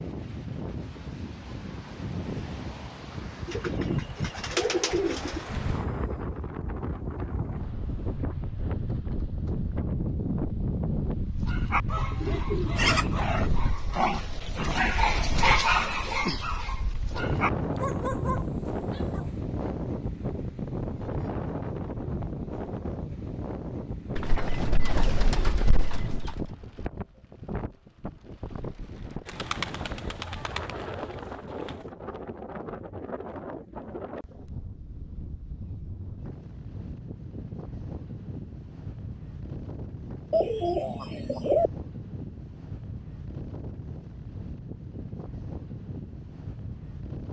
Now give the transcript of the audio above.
(no speech)